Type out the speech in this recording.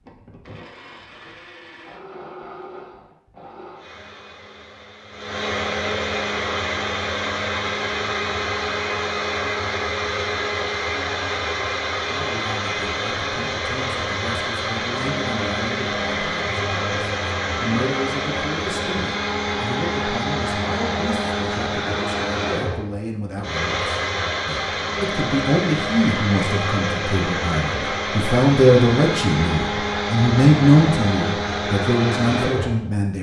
It could be only he who must have come to Tabor Island, who found there the right you knew, and who made known to you that there was an unfortunate man there.